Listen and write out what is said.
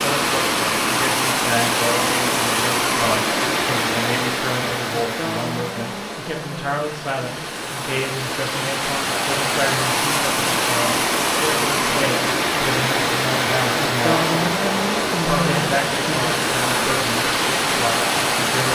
He came from Charles Valley, engaged in stripping it from the garden and keeping up the storm. This was the way to the next one down to the wall. Probably back to the